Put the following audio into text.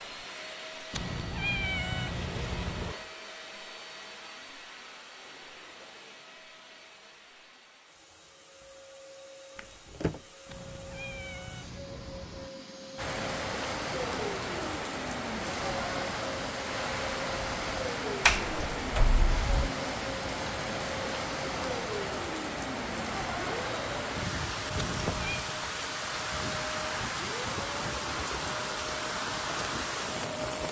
(no speech)